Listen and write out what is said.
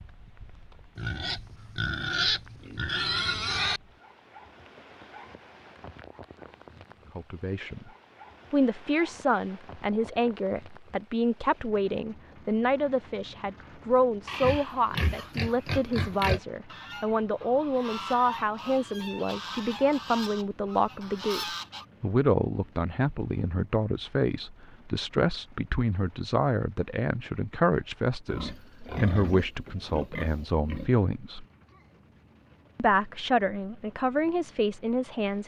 Cultivation. Between the fierce sun and his anger at being kept waiting, the Knight of the Fish had grown so hot that he lifted his visor, and when the old woman saw how handsome he was, she began fumbling with the lock of the gate. The widow looked unhappily in her daughter's face, distressed between her desire that Anne should encourage Festus and her wish to consult Anne's own feelings. Back, shuddering, and covering his face in his hands,